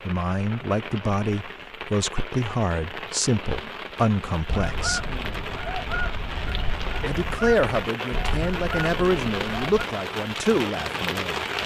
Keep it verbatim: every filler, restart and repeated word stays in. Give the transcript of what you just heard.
The mind, like the body, grows quickly hard, simple, uncomplex. I declare, Hubbard, you're tanned like an aboriginal, and you look like one too, laughed Malone.